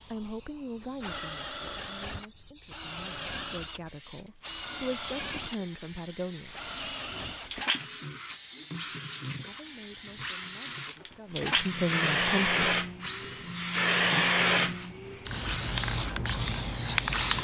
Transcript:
I am hoping you will join me for the next week and meet a most interesting man, George Gathercole, who has just returned from Patagonia. Having made most remarkable discoveries concerning that country.